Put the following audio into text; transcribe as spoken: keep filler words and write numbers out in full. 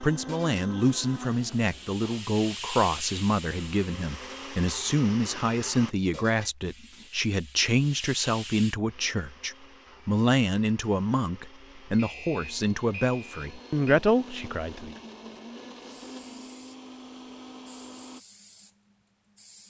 Prince Milan loosened from his neck the little gold cross his mother had given him, and as soon as Hyacinthia grasped it, she had changed herself into a church, Milan into a monk, and the horse into a belfry. "Gretel," she cried to me,